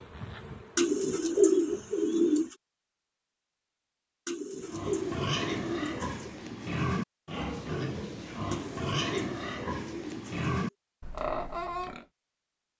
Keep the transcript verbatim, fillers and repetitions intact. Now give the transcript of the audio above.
(no speech)